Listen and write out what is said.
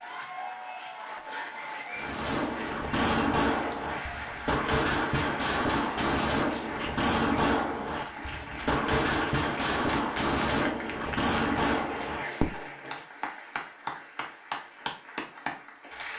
(no speech)